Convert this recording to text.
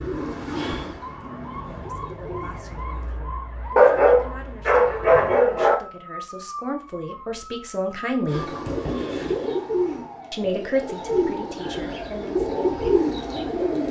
This really lasted a while, for he could not understand why anyone should look at her so scornfully or speak so unkindly. She made a curtsy to the pretty teacher, and then said,